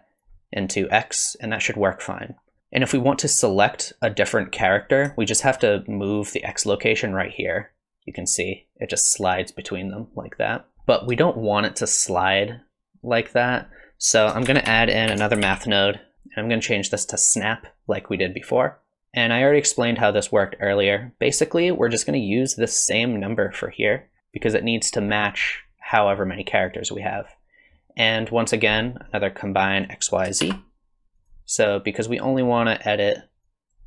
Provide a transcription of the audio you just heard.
into X, and that should work fine. And if we want to select a different character, we just have to move the X location right here. You can see it just slides between them like that. But we don't want it to slide like that. So I'm going to add in another math node, and I'm going to change this to snap like we did before. And I already explained how this worked earlier. Basically, we're just going to use the same number for here because it needs to match however many characters we have. And once again, another combine XYZ. So because we only want to edit